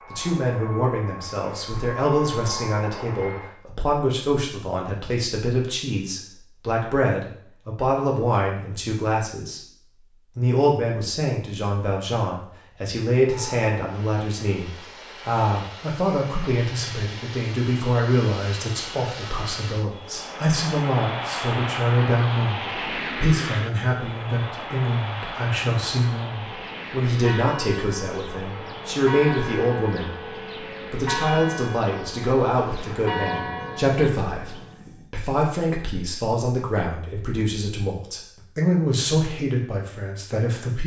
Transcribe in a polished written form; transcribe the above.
The two men were warming themselves, with their elbows resting on a table, upon which Fauchelevent had placed a bit of cheese, black bread, a bottle of wine, and 2 glasses. And the old man was saying to Jean Valjean, as he laid his hand on the latter's knee: "Ah, I thought I quickly anticipated the danger before I realized its awful possibilities. I see the lives for which I rebelled. Peaceful and happy in that England I shall see no more." When he did not take Cosette with him, she remained with the old woman. But the child's delight was to go out with the good man. Chapter 5. A 5-franc piece falls on the ground and produces a tumult. England was so hated by France that if the